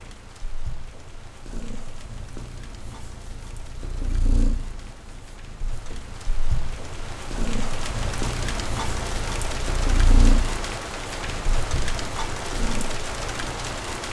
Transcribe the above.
(no speech)